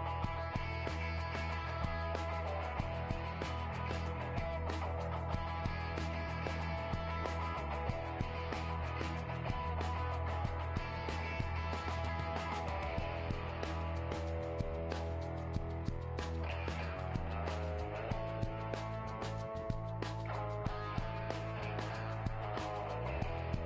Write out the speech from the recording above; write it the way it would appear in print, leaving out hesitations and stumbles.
(no speech)